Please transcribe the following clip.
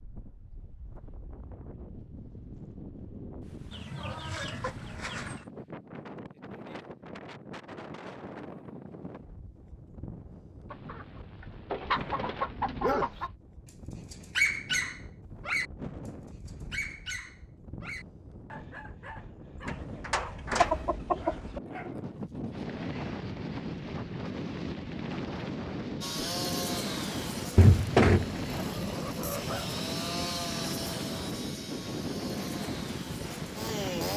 (no speech)